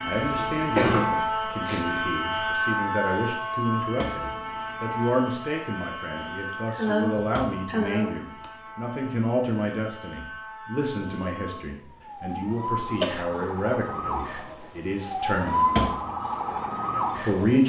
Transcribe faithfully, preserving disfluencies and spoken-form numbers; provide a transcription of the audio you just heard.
I understand, your Honor, continued he, perceiving that I wished to interrupt him, that you are mistaken, my friend, if thus Hello? you will allow me to Hello? name you. Nothing can alter my destiny. Listen to my history, and you will perceive how irrevocably it is terminated. For region